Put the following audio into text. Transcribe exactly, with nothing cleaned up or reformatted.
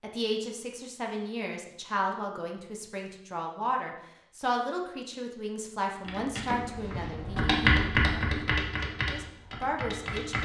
At the age of six or seven years, a child, while going to a spring to draw water, saw a little creature with wings fly from one star to another, leaving Barber's itch